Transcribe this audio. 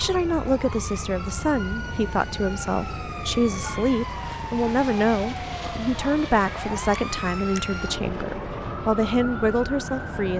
should I not look at the sister of the sun?" he thought to himself. "She is asleep, and will never know." He turned back for the second time and entered the chamber, while the hen wriggled herself free